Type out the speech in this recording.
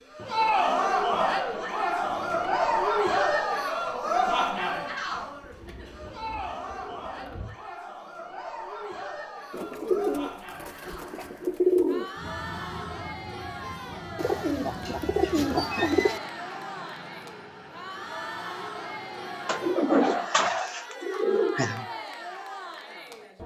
(no speech)